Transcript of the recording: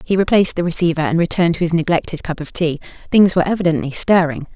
He replaced the receiver and returned to his neglected cup of tea. Things were evidently stirring.